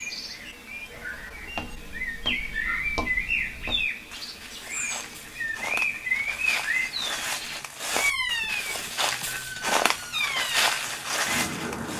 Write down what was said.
(no speech)